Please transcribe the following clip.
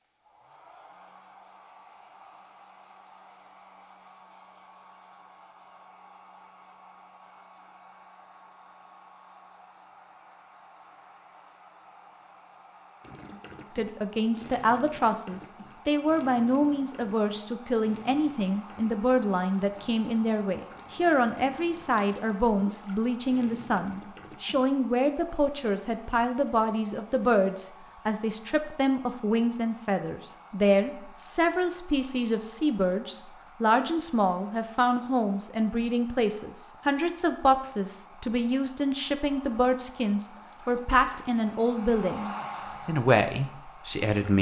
Against the albatrosses, they were by no means averse to killing anything in the bird line that came in their way. Here on every side are bones bleaching in the sun, showing where the poachers had piled the bodies of the birds as they stripped them of wings and feathers. There, several species of sea birds, large and small, have found homes and breeding places. Hundreds of boxes, to be used in shipping the bird skins, were packed in an old building. In a way, she added